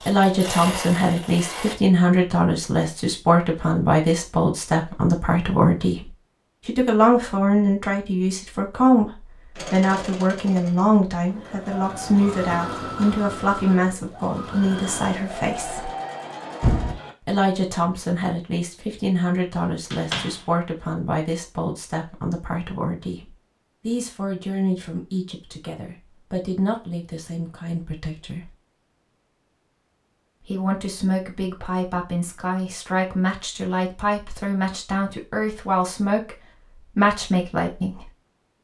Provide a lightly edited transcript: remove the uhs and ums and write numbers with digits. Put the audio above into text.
Elijah Thompson had at least $1,500 less to sport upon by this bold step on the part of RD. She took a long thorn and tried to use it for a comb. Then after working a long time, had the lock smoothed out into a fluffy mass of gold on either side her face. Elijah Thompson had at least $1,500 less to sport upon by this bold step on the part of RD. These four journeyed from Egypt together, but did not leave the same kind protector. He want to smoke a big pipe up in sky, strike match to light pipe, throw match down to earth while smoke, match make lightning.